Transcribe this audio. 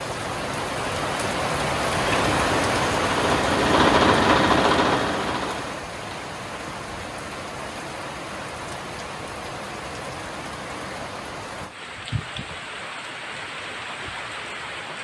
(no speech)